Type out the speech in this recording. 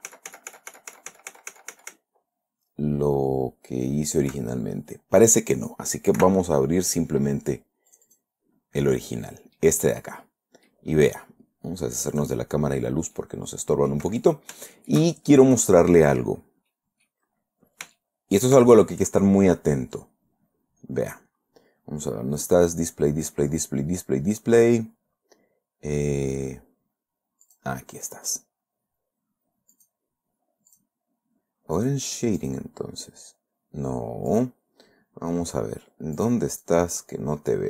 lo que hice originalmente. Parece que no, así que vamos a abrir simplemente el original, este de acá. Y vea, vamos a deshacernos de la cámara y la luz porque nos estorban un poquito. Y quiero mostrarle algo. Y esto es algo a lo que hay que estar muy atento. Vea, vamos a ver, ¿dónde estás? Display. Aquí estás. Ahora en shading entonces. No. Vamos a ver. ¿Dónde estás que no te veo?